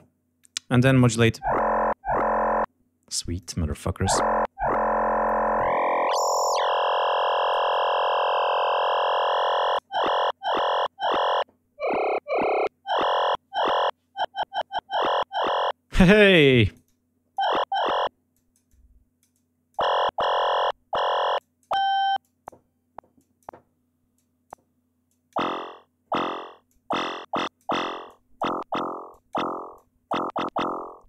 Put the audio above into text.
And then modulate. Sweet motherfuckers. Hey!